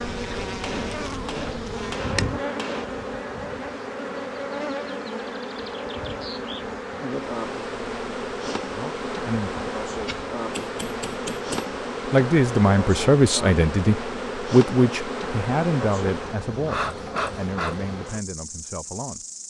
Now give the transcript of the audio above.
Like this, the mine preserved its identity, with which he had endowed it as a boy, and it remained dependent on himself alone.